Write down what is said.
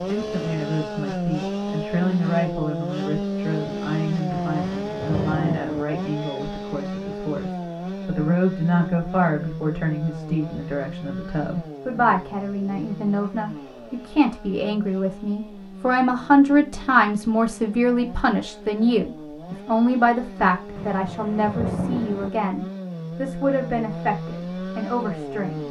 Instantly I rose to my feet, and trailing the rifle over my wrist rose, eyeing him defiantly, in a line at a right angle with the course of his horse. But the rogue did not go far before turning his steed in the direction of the tub. Goodbye, Katerina Ivanovna. You can't be angry with me, for I am 100 times more severely punished than you, if only by the fact that I shall never see you again. This would have been affected and overstrained.